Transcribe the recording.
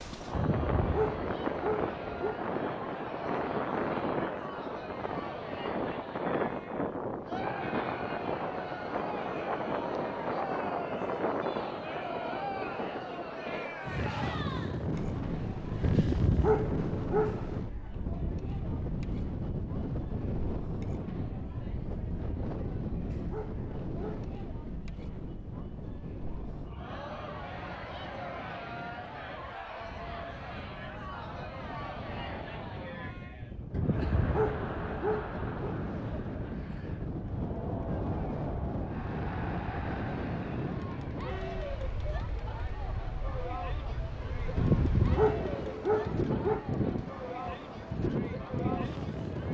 (no speech)